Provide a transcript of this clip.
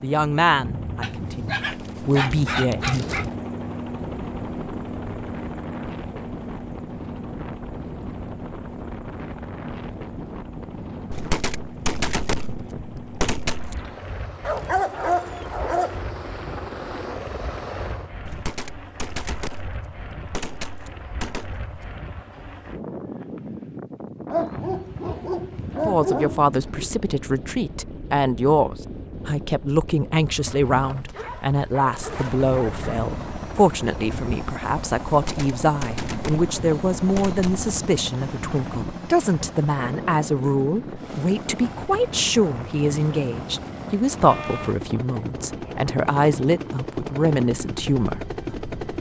The young man, I continued, will be here immediately. Cause of your father's precipitate retreat, and yours. I kept looking anxiously round, and at last the blow fell. Fortunately for me, perhaps, I caught Eve's eye, in which there was more than the suspicion of a twinkle. Doesn't the man, as a rule, wait to be quite sure he is engaged? He was thoughtful for a few moments, and her eyes lit up with reminiscent humor.